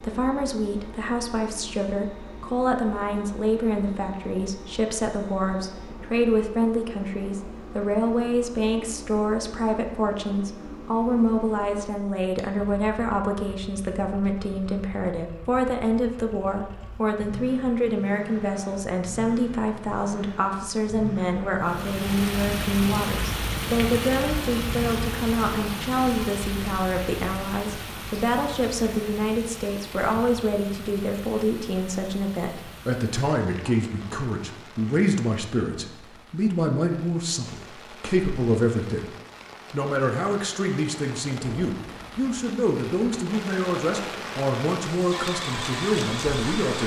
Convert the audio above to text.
The farmer's wheat, the housewife's sugar, coal at the mines, labor in the factories, ships at the wharves, trade with friendly countries, the railways, banks, stores, private fortunes, all were mobilized and laid under whatever obligations the government deemed imperative. For the end of the war, more than 300 American vessels and 75,000 officers and men were operating in European waters. Though the German fleet failed to come out and challenge the sea power of the Allies, the battleships of the United States were always ready to do their full duty in such an event. At the time, it gave me courage, raised my spirits, made my mind more supple, capable of everything. No matter how extreme these things seem to you, you should know that those to whom they are addressed are much more accustomed to hearing them than we are to